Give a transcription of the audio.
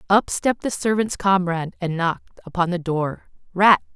Up stepped the servant's comrade and knocked upon the door. "Rat!"